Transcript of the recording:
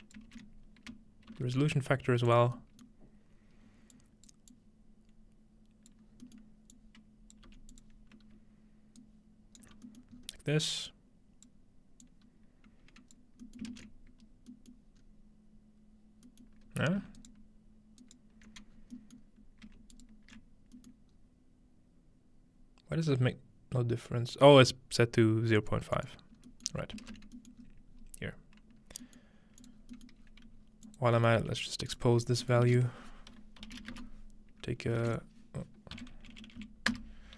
the resolution factor as well. Like this. Yeah. Why does it make no difference? Oh, it's set to 0.5. Right. Here. While I'm at it, let's just expose this value. Take a